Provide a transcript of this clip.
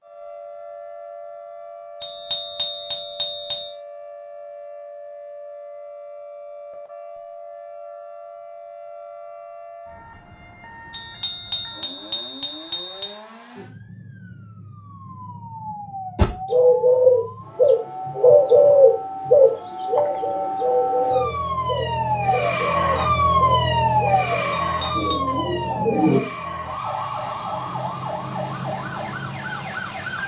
(no speech)